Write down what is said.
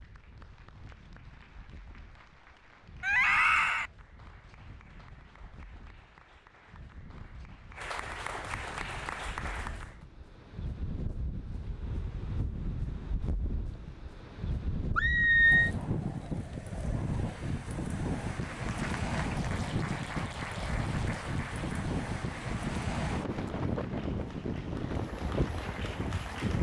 (no speech)